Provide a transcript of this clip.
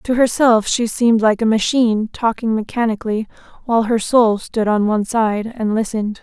To herself she seemed like a machine, talking mechanically, while her soul stood on one side and listened.